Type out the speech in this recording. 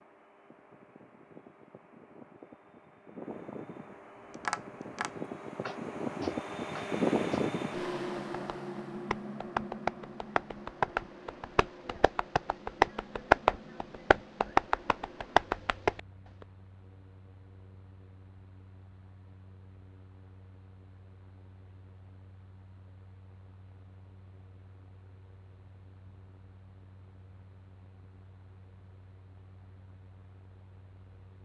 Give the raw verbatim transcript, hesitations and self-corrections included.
(no speech)